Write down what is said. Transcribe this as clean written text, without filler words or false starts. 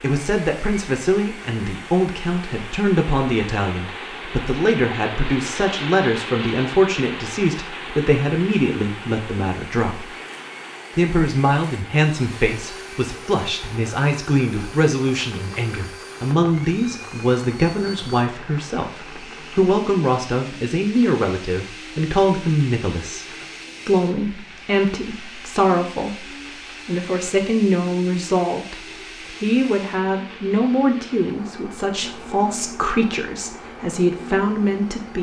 It was said that Prince Vasily and the old Count had turned upon the Italian, but the later had produced such letters from the unfortunate deceased that they had immediately let the matter drop. The Emperor's mild and handsome face was flushed, and his eyes gleamed with resolution and anger. Among these was the governor's wife herself, who welcomed Rostov as a near relative and called him Nicholas. Lonely, empty, sorrowful, and forsaken, no resolved. He would have no more dealings with such false creatures as he had found men to be.